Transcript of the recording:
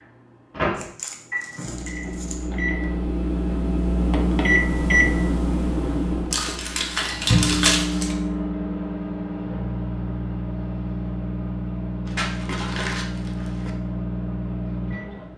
(no speech)